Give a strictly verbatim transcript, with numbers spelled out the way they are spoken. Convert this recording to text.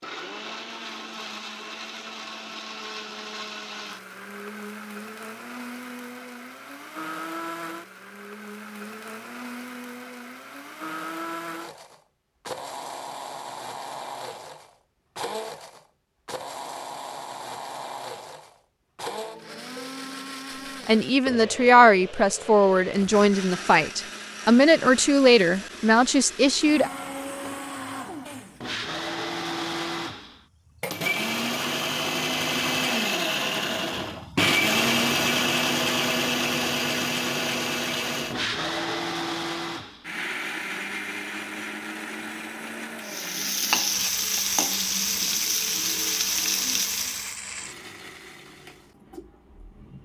And even the Triarii pressed forward and joined in the fight. A minute or two later, Malchus issued